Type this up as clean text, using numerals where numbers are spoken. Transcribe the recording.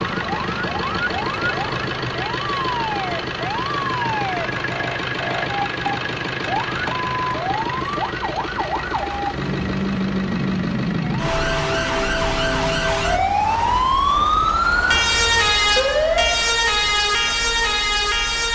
(no speech)